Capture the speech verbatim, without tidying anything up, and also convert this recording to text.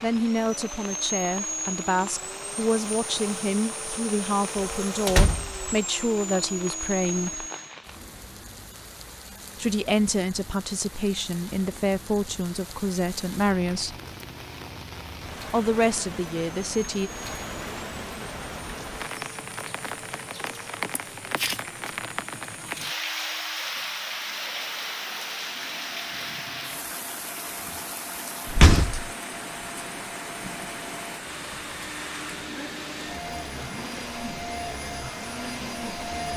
Then he knelt upon a chair, and Basque, who was watching him through the half-open door, made sure that he was praying. Should he enter into participation in the fair fortunes of Cosette and Marius? All the rest of the year the city